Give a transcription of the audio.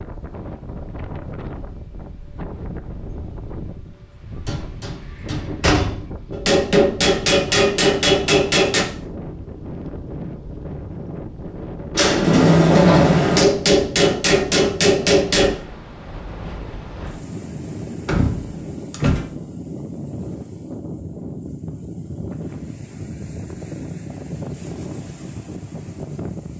(no speech)